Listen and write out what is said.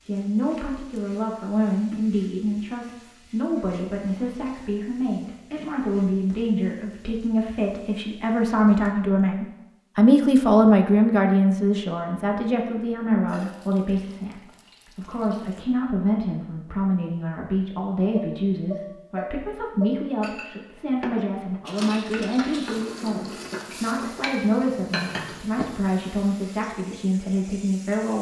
She has no particular love for women, indeed, and trusts nobody but Mrs. Saxby, her maid. Aunt Martha would be in danger of taking a fit if she ever saw me talking to a man. I meekly followed my grim guardians to the shore and sat dejectedly on my rug while they paced the sand. Of course, I cannot prevent him from promenading on our beach all day if he chooses, so I picked myself meekly up, shook the sand from my dress, and followed my good Aunt Judy home. Not the slightest notice of me. To my surprise, she told Mrs. Saxby that she intended taking a farewell